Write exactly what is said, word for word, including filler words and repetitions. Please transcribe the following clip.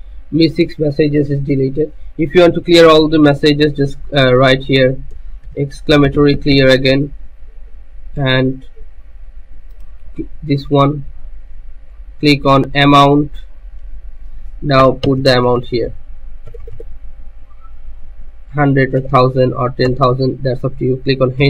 me six messages is deleted. If you want to clear all the messages, just uh, write here exclamatory clear again, and this one, click on amount. Now put the amount here, one hundred or one thousand or ten thousand, that's up to you. Click on